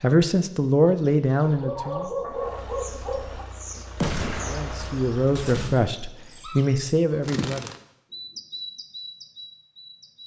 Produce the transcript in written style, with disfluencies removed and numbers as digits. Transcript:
Ever since the Lord lay down in the tomb, whence he arose refreshed, we may say of every brother,